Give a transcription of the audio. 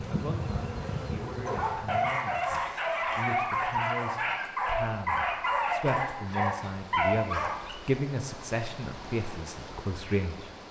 I love the order of commandments in which the camels swept from one side to the other, giving a succession of faces at close range.